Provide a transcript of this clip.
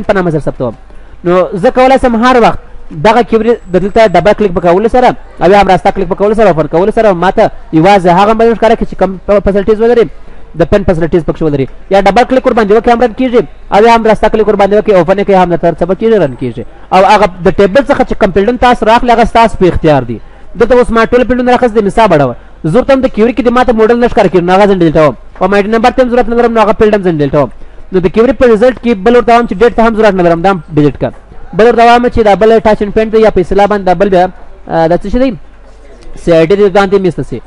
په نامه سره ثبتوم نو زه کولی شم هر وخت دغه کیبورډ د دلته ډبل کلیک په کولو سره او یا هم راسته کلیک په کولو سره اوپن کولو سره ماته یوازې هغه موبایل ښکاره کړي چې کوم فیسلټیز ولري د پن فیسلټیز پکښې ولري یا ډبل کلیک ورباندې وکړي هم رن کېږي او یا هم راسته کلیک ورباندې وکړي اوپن یې کړي هم درته څه به کېږي رن کېږي او هغه د ټیبل څخه چې کوم فیلډونه تاسو راخلي هغه ستاسو په اختیار دي دلته اوس ما ټول فیلډونه راخیستي دي مثال اړوه زه ورته هم د کیوري کې د ماته موډل نه ښکاره کېږي نو هغه ځم ډیلټوم او ما آی ډي نمبر ته هم ضرورت نه لرم نو هغه فیلډ هم ځم ډیلټوم نو د کیوري په ریزلټ کې بل ورته وایم چې ډیټ ته هم ضرورت نه لرم دا هم ډیلیټ کړه بل ورته وایم چې دا بل ټاچ اینډ پینټ دی یا په اصطلاح باندې دا بل بیا دا څه شی دی سی آی ډي دې باندې میسته سي